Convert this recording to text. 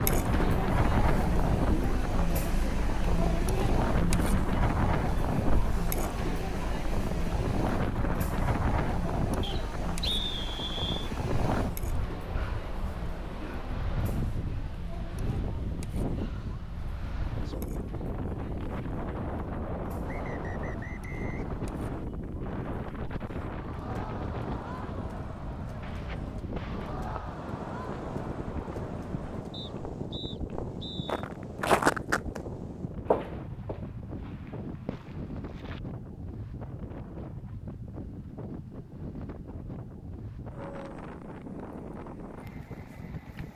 (no speech)